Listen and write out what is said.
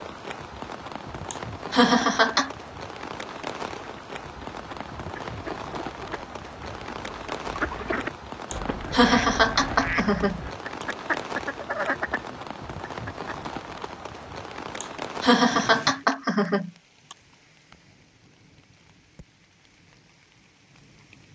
(no speech)